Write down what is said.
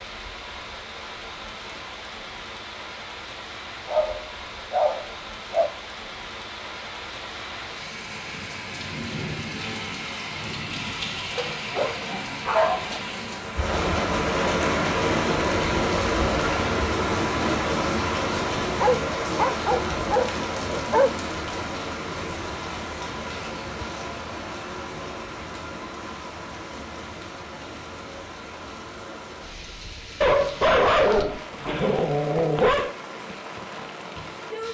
(no speech)